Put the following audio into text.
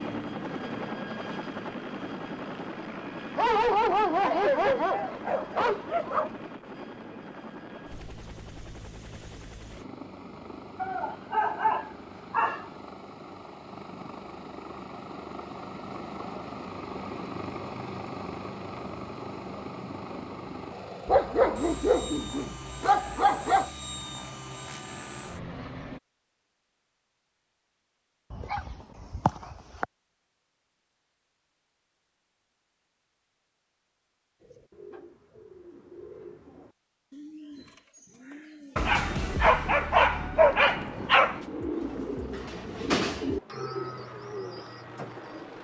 (no speech)